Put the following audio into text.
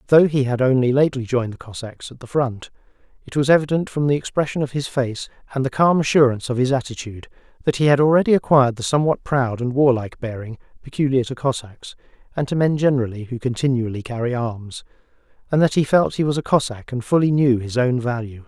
Though he had only lately joined the Cossacks at the front, it was evident from the expression of his face and the calm assurance of his attitude that he had already acquired the somewhat proud and warlike bearing peculiar to Cossacks, and to men generally who continually carry arms, and that he felt he was a Cossack and fully knew his own value.